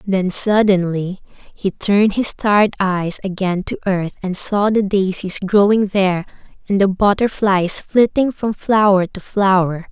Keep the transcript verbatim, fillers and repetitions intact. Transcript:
Then suddenly, he turned his tired eyes again to earth and saw the daisies growing there and the butterflies flitting from flower to flower.